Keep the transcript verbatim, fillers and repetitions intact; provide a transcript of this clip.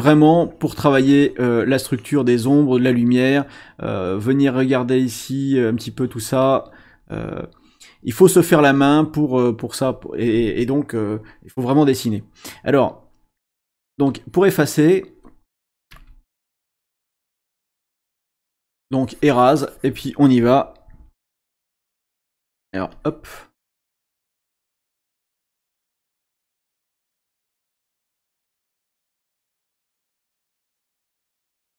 vraiment pour travailler euh, la structure des ombres, de la lumière, euh, venir regarder ici un petit peu tout ça. Euh, il faut se faire la main pour, pour ça, et, et donc euh, il faut vraiment dessiner. Alors, donc pour effacer, donc érase, et puis on y va. Alors hop.